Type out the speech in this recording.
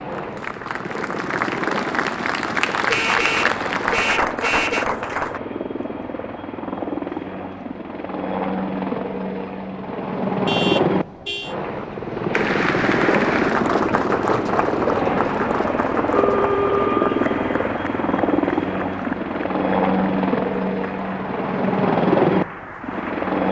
(no speech)